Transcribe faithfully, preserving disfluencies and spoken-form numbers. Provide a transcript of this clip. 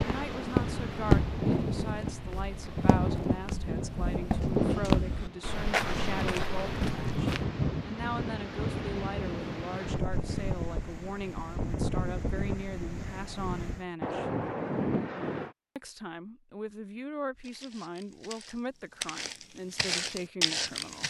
The night was not so dark, and besides the lights of bows and mastheads gliding to and fro, they could discern some shadowy bulk patch, and now and then a ghostly lighter with a large dark sail like a warning arm would start up very near them, pass on, and vanish. Next time, with a view to our peace of mind, we'll commit the crime instead of taking the criminal.